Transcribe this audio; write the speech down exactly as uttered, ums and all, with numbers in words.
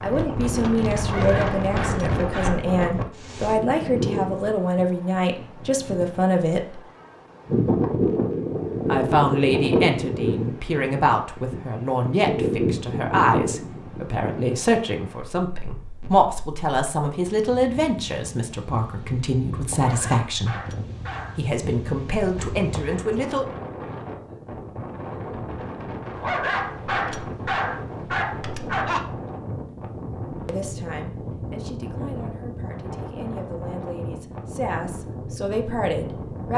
I wouldn't be so mean as to write up an accident for Cousin Anne, though I'd like her to have a little one every night, just for the fun of it. I found Lady Enterdean peering about with her lorgnette fixed to her eyes, apparently searching for something. Moss will tell us some of his little adventures, Mister Parker continued with satisfaction. He has been compelled to enter into a little... this time, and she declined on her part to take any of the landlady's sass, so they parted.